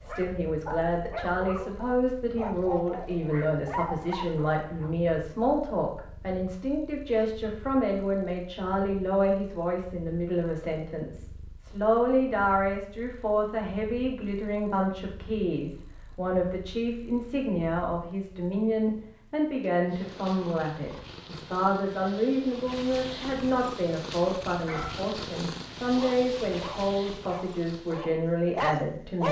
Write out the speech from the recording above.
Still, he was glad that Charlie supposed that he ruled, even though the supposition might be mere small talk. An instinctive gesture from Edwin made Charlie lower his voice in the middle of a sentence. Slowly Darius drew forth a heavy glittering bunch of keys, one of the chief insignia of his dominion, and began to fumble at it. His father's unreasonableness had not been a fault, but a misfortune. Sundays, when cold sausages were generally added to